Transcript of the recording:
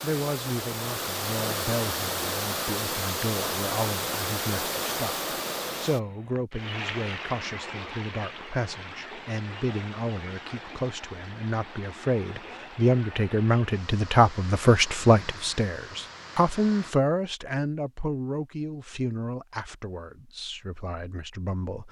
Det var alltså lite nothing. Belgium won't be opening the door where Oliver and his nephew stopped. So, groping his way cautiously through the dark passage, and bidding Oliver keep close to him and not be afraid, the undertaker mounted to the top of the first flight of stairs. "Coffin first, and a parochial funeral afterwards," replied Mr. Bumble,